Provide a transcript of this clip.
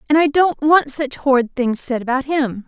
and I don't want such horrid things said about him."